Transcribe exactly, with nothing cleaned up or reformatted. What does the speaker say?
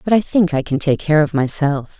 but I think I can take care of myself.